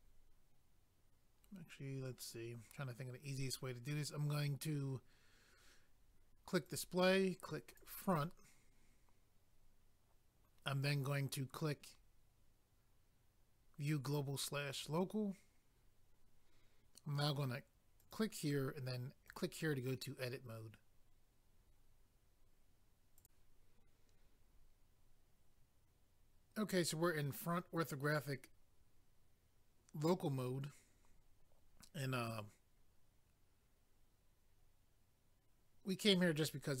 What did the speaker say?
Actually, let's see. I'm trying to think of the easiest way to do this. I'm going to click display, click front. I'm then going to click view global/local. I'm now going to click here and then click here to go to edit mode. Okay, so we're in front orthographic local mode, and we came here just because